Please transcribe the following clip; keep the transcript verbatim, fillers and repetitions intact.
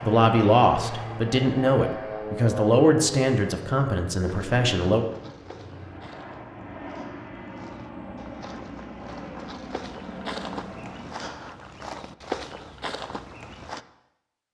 The lobby lost, but didn't know it, because the lowered standards of competence in the profession low-